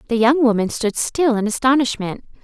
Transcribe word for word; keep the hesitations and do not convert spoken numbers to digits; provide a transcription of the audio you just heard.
The young woman stood still in astonishment.